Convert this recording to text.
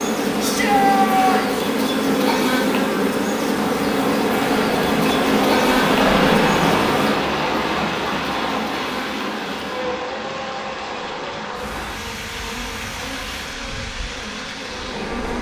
(no speech)